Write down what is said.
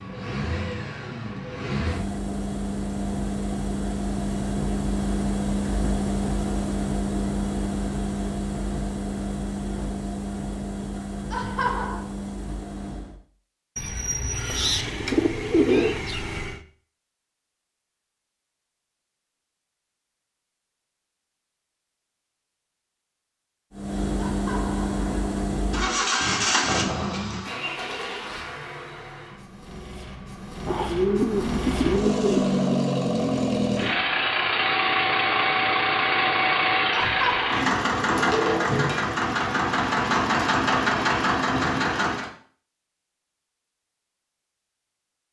(no speech)